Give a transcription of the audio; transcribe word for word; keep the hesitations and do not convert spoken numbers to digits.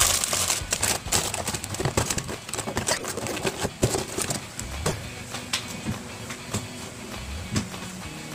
(no speech)